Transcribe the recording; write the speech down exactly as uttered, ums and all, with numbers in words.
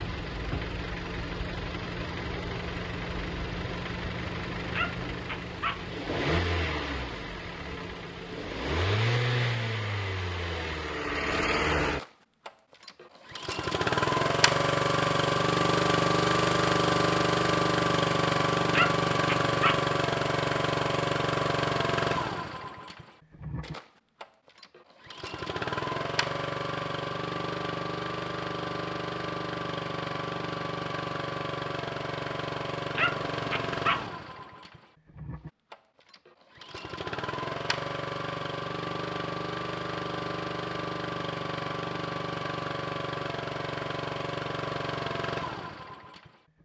(no speech)